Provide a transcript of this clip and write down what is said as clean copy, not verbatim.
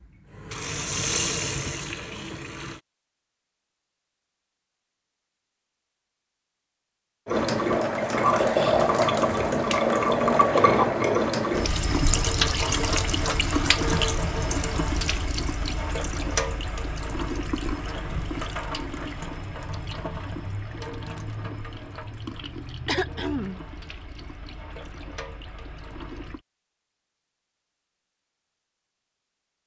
(no speech)